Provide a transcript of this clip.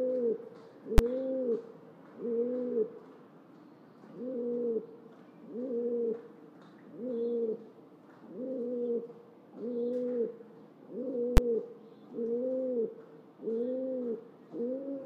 (no speech)